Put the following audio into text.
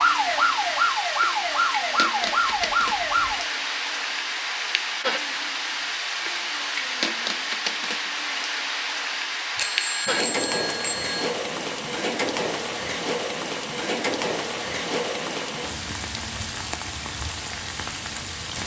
(no speech)